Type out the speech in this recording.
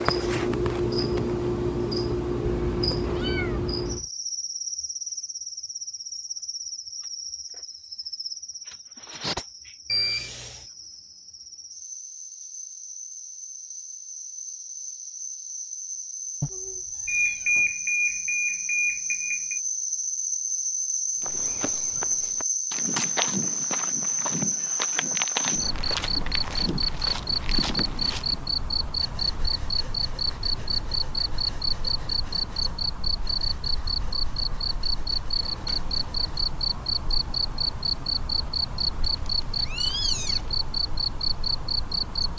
(no speech)